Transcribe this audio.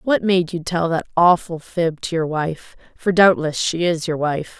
What made you tell that awful fib to your wife? For doubtless she is your wife.